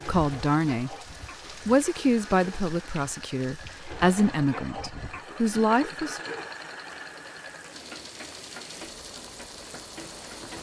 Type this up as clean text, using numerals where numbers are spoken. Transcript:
called Darnay, was accused by the public prosecutor as an emigrant whose life was